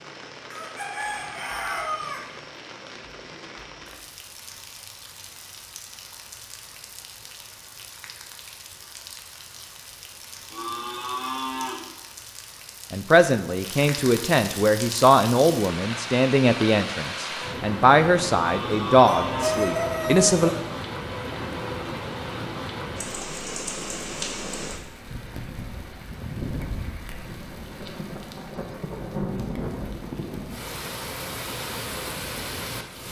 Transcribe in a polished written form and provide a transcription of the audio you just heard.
And presently came to a tent where he saw an old woman standing at the entrance, and by her side a dog asleep.